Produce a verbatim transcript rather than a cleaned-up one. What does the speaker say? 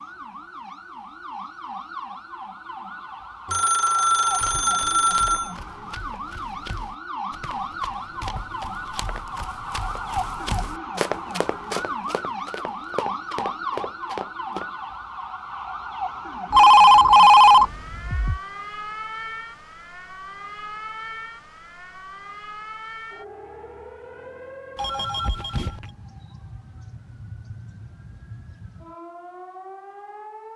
(no speech)